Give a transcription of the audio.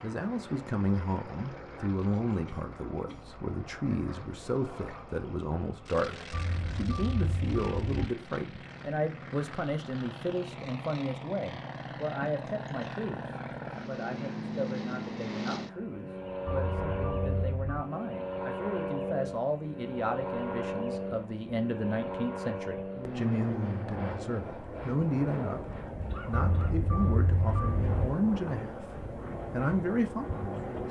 As Alice was coming home through a lonely part of the woods, where the trees were so thick that it was almost dark, she began to feel a little bit frightened. And I was punished in the fittest and funniest way. Well, I have kept my truths, but I have discovered not that they were not truths, but simply that they were not mine. I freely confess all the idiotic ambitions of the end of the 19th century. Jimmy and Lee did not serve it. No, indeed, I'm not. Not if you were to offer me an orange and a half. And I'm very fond of oranges.